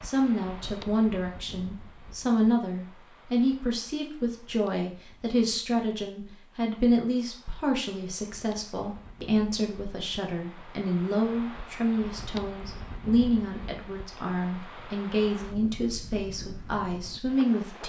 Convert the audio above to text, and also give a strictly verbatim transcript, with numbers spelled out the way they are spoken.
Some now took one direction, some another, and he perceived with joy that his stratagem had been at least partially successful. He answered with a shudder, and in low, tremulous tones, leaning on Edward's arm, and gazing into his face with eyes swimming with